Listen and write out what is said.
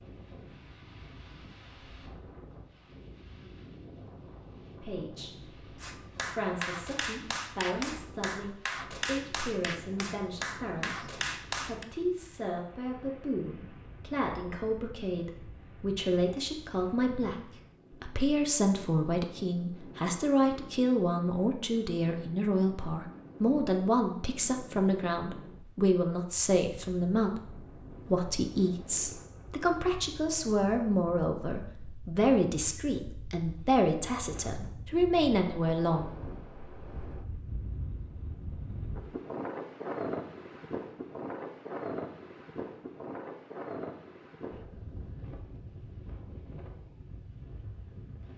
Page. Francis Sutton, Baroness Dudley, 8 heroes in Banished Barrens, Baptiste served by a baboon, clad in cold brocade, which her ladyship called my black. A peer sent for by the king has the right to kill 1 or 2 deer in a royal park. More than one picks up from the ground, we will not say from the mud, what he eats. The Comprachicos were, moreover, very discreet and very taciturn to remain anywhere long.